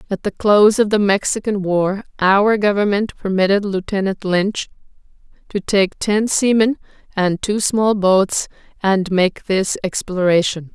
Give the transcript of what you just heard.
At the close of the Mexican War, our government permitted Lieutenant Lynch to take 10 seamen and 2 small boats and make this exploration.